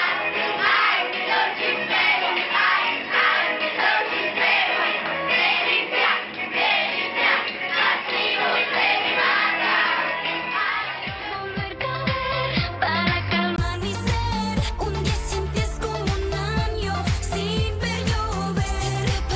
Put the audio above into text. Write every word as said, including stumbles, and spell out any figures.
(no speech)